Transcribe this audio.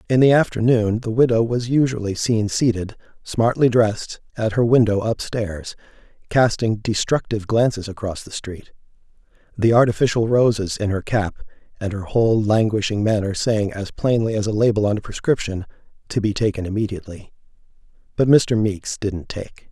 In the afternoon, the widow was usually seen seated, smartly dressed, at her window upstairs, casting destructive glances across the street. The artificial roses in her cap and her whole languishing manner saying as plainly as a label on a prescription, to be taken immediately. But Mr. Meeks didn't take.